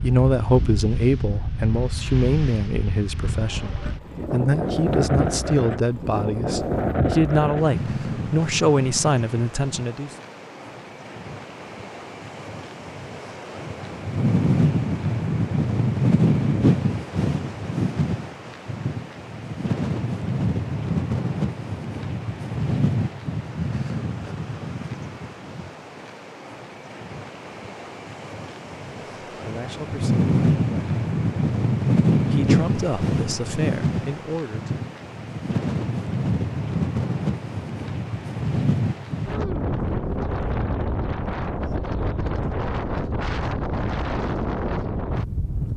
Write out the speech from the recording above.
You know that Hope is an able and most humane man in his profession, and that he does not steal dead bodies. He did not alight, nor show any sign of an intention to do so. He trumped up this affair in order to...